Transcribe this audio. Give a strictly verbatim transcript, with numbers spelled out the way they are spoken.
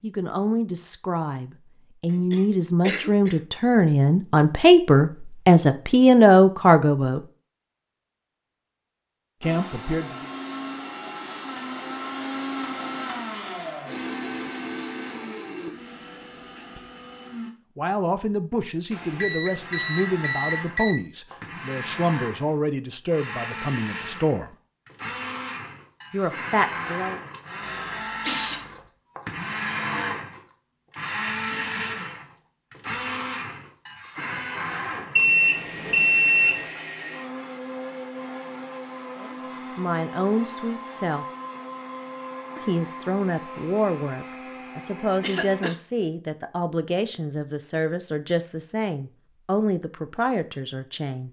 You can only describe, and you need as much room to turn in on paper as a P and O cargo boat. Camp appeared to be While off in the bushes, he could hear the restless moving about of the ponies, their slumbers already disturbed by the coming of the storm. You're a fat boy. Mine own sweet self. He has thrown up war work. I suppose he doesn't see that the obligations of the service are just the same, only the proprietors are chained.